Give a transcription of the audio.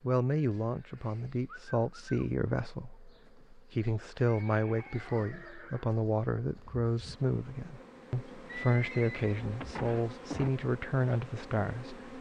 Well may you launch upon the deep salt sea your vessel, keeping still my wake before you, upon the water that grows smooth again. Furnish the occasion that souls seeming to return unto the stars,